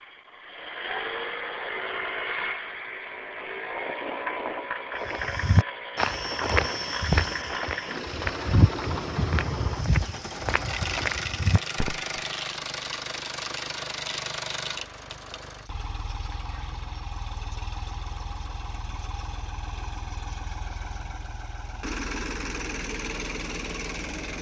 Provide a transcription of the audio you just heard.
(no speech)